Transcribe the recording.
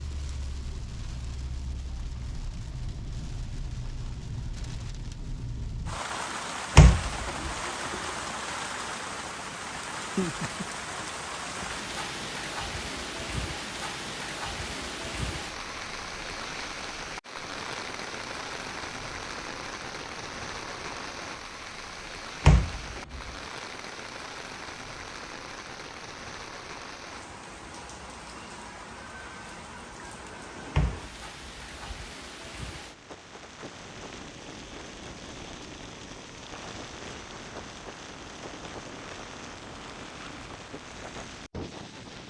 (no speech)